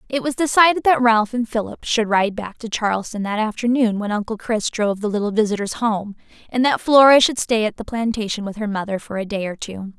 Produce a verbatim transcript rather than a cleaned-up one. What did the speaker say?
It was decided that Ralph and Philip should ride back to Charleston that afternoon when Uncle Chris drove the little visitors home, and that Flora should stay at the plantation with her mother for a day or two.